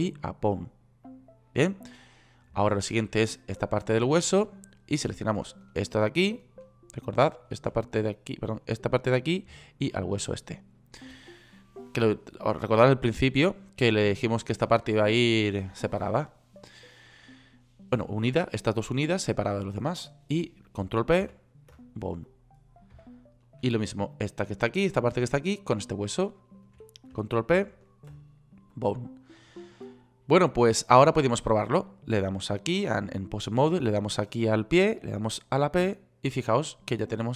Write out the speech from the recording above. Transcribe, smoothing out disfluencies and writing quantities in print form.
y a PON. Bien, ahora lo siguiente es esta parte del hueso y seleccionamos esto de aquí. Recordad, esta parte de aquí, perdón, esta parte de aquí y al hueso este. Recordad al principio que le dijimos que esta parte iba a ir separada. Bueno, unida, estas dos unidas, separadas de los demás. Y control P, bone. Y lo mismo, esta que está aquí, esta parte que está aquí, con este hueso. Control P, bone. Bueno, pues ahora podemos probarlo. Le damos aquí en Pose Mode, le damos aquí al pie, le damos a la P y fijaos que ya tenemos